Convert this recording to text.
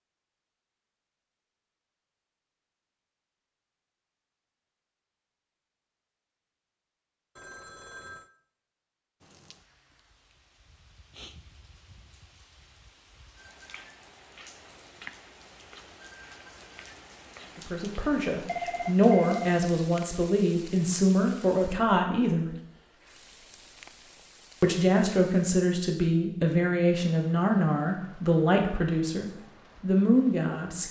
Emperors of Persia, nor, as was once believed, in Sumer or Akkad either, which Jastrow considers to be a variation of Narnar, the light producer, the moon god